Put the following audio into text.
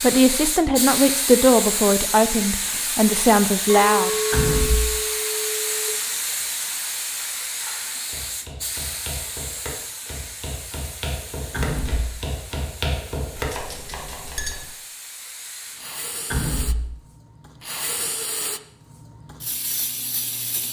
But the assistant had not reached the door before it opened, and the sounds of loud,